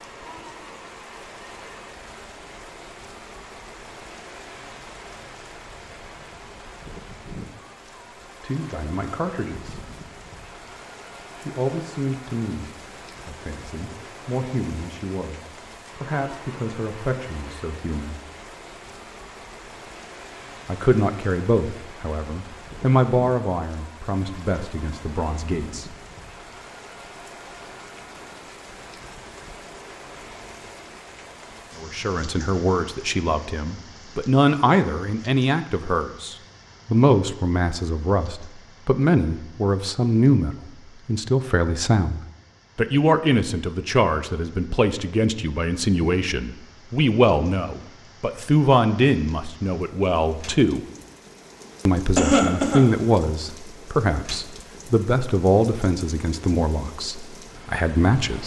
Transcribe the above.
2 dynamite cartridges. She always seemed to me, I fancy, more human than she was, perhaps because her affection was so human. I could not carry both, however, and my bar of iron promised best against the bronze gates. No assurance in her words that she loved him, but none either in any act of hers. The most were masses of rust, but many were of some new metal, and still fairly sound. That you are innocent of the charge that has been placed against you by insinuation, we well know, but Thuvan Din must know it well, too. In my possession, a thing that was, perhaps, the best of all defenses against the Morlocks. I had matches.